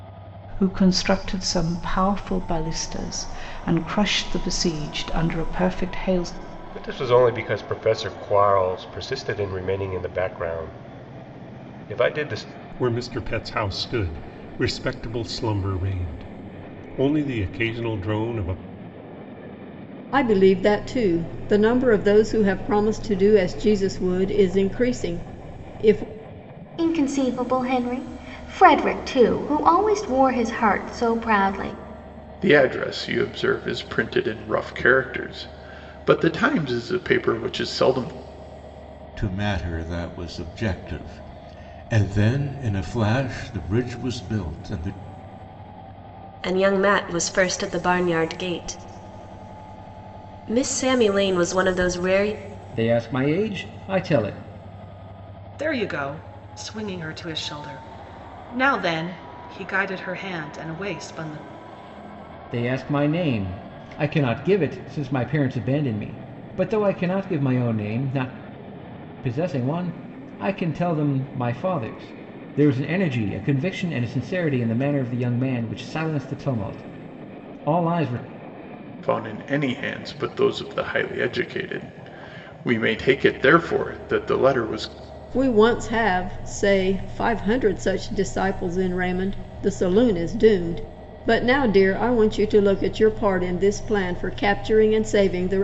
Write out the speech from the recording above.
who constructed some powerful ballistas and crushed the besieged under a perfect hailstorm. But this was only because Professor Quarles persisted in remaining in the background. If I did this... Where Mr. Pett's house stood, respectable slumber reigned. Only the occasional drone of a... I believe that too. The number of those who have promised to do as Jesus would is increasing. If... Inconceivable, Henry. Frederick, too, who always wore his heart so proudly. The address, you observe, is printed in rough characters. But the Times is a paper which is seldom... to matter that was objective. And then, in a flash, the bridge was built and young Matt was first at the barnyard gate. Miss Sammy Lane was one of those rare... They ask my age, I tell it. There you go, swinging her to his shoulder. Now then, he guided her hand, and away spun the... They ask my name. I cannot give it, since my parents abandoned me. But though I cannot give my own name, not possessing one, I can tell them my father's. There was an energy, a conviction, and a sincerity in the manner of the young man which silenced the tumult. All eyes were found in any hands but those of the highly educated. We may take it, therefore, that the letter was... We once have, say, 500 such disciples in Raymond. The saloon is doomed. But now, dear, I want you to look at your part in this plan for capturing and saving the